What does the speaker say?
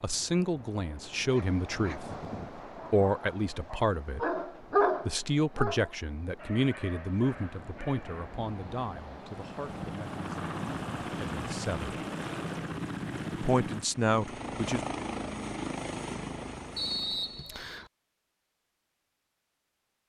A single glance showed him the truth, or at least a part of it, the steel projection that communicated the movement of the pointer upon the dial to the heart of the mechanism had been severed. The pointed snout, which is...